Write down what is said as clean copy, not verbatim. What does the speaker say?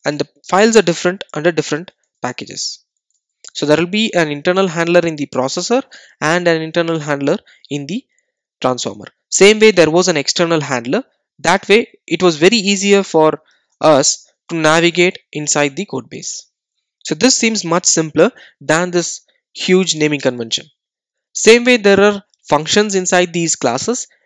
and the files are different under different packages. So there will be an internal handler in the processor and an internal handler in the transformer. Same way there was an external handler. That way it was very easier for us to navigate inside the code base. So this seems much simpler than this huge naming convention. Same way there are functions inside these classes.